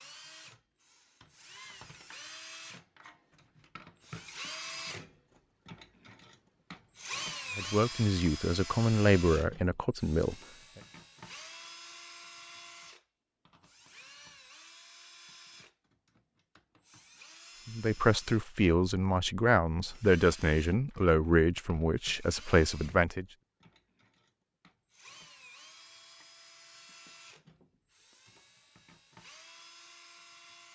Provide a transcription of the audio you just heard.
He had worked in his youth as a common labourer in a cotton mill. They pressed through fields and marshy grounds, their destination a low ridge from which, as a place of advantage,